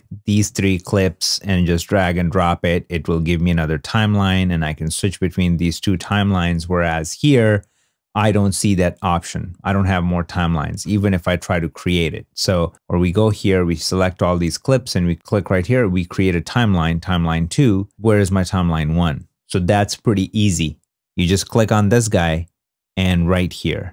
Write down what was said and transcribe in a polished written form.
these 3 clips and just drag and drop it, it will give me another timeline and I can switch between these 2 timelines. Whereas here, I don't see that option. I don't have more timelines, even if I try to create it. So where we go here, we select all these clips and we click right here, we create a timeline, timeline 2. Where is my timeline 1? So that's pretty easy. You just click on this guy and right here.